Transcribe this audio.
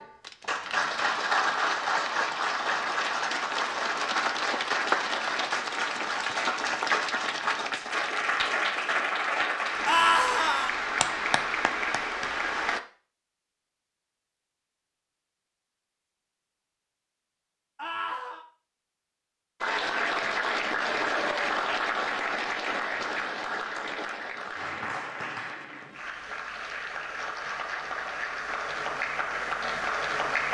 (no speech)